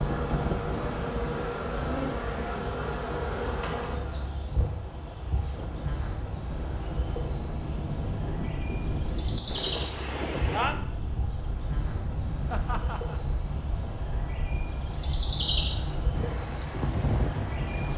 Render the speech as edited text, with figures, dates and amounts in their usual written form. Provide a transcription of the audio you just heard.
(no speech)